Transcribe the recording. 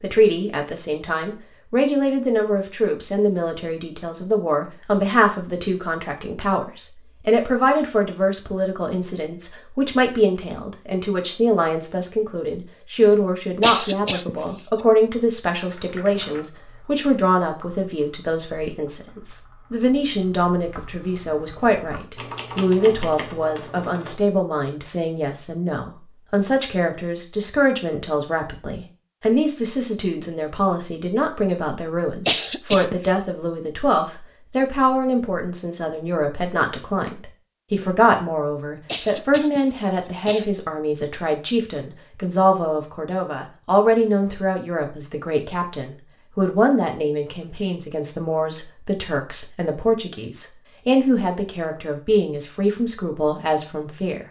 The treaty, at the same time, regulated the number of troops and the military details of the war on behalf of the two contracting powers, and it provided for diverse political incidents which might be entailed, and to which the alliance thus concluded should or should not be applicable according to the special stipulations which were drawn up with a view to those very incidents. The Venetian Dominic of Treviso was quite right. Louis XII. was of unstable mind, saying yes and no. On such characters discouragement tells rapidly. And these vicissitudes in their policy did not bring about their ruin, for at the death of Louis XII. Their power and importance in southern Europe had not declined. He forgot, moreover, that Ferdinand had at the head of his armies a tried chieftain, Gonzalvo of Cordova, already known throughout Europe as the Great Captain, who had won that name in campaigns against the Moors, the Turks, and the Portuguese, and who had the character of being as free from scruple as from fear.